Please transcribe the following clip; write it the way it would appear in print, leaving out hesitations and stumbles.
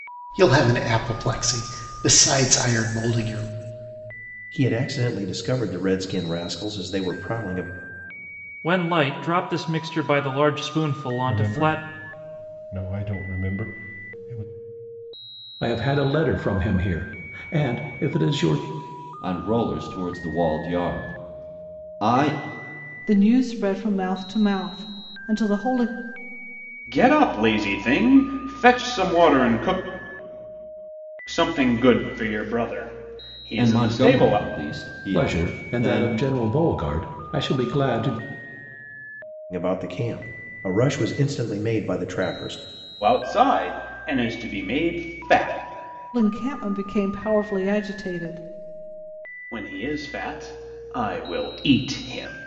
You'll have an apoplexy, besides iron molding you. He had accidentally discovered the redskin rascals as they were prowling up. When light, drop this mixture by the large spoonful onto flat... No, I don't remember. I have had a letter from him here, and if it is your... On rollers towards the walled yard. The news spread from mouth to mouth, until the holy... Get up, lazy thing! Fetch some water and cook something good for your brother. He's in the stable at least. Pleasure, and that of General Beauregard. I shall be glad to... About the camp. A rush was instantly made by the trappers. Outside, and is to be made fat. The encampment became powerfully agitated. When he is fat, I will eat him.